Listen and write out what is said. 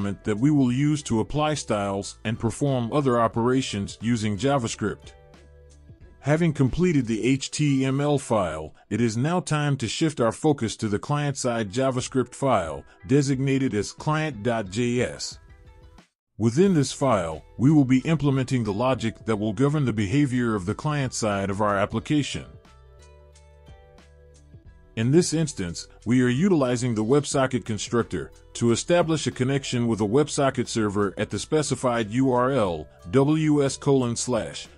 that we will use to apply styles and perform other operations using JavaScript. Having completed the HTML file, it is now time to shift our focus to the client-side JavaScript file, designated as client.js. Within this file, we will be implementing the logic that will govern the behavior of the client side of our application. In this instance, we are utilizing the WebSocket constructor to establish a connection with a WebSocket server at the specified URL, ws://